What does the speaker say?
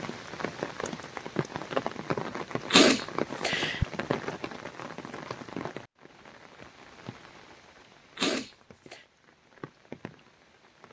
(no speech)